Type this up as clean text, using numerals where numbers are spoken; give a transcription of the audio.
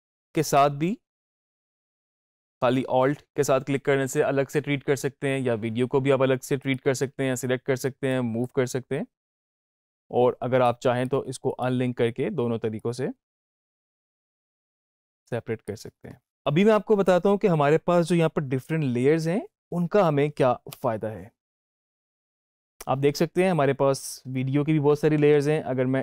के साथ भी, खाली ऑल्ट के साथ क्लिक करने से अलग से ट्रीट कर सकते हैं, या वीडियो को भी आप अलग से ट्रीट कर सकते हैं, सिलेक्ट कर सकते हैं, मूव कर सकते हैं। और अगर आप चाहें तो इसको अनलिंक करके दोनों तरीक़ों से सेपरेट कर सकते हैं। अभी मैं आपको बताता हूं कि हमारे पास जो यहाँ पर डिफरेंट लेयर्स हैं उनका हमें क्या फ़ायदा है। आप देख सकते हैं हमारे पास वीडियो की भी बहुत सारी लेयर्स हैं। अगर मैं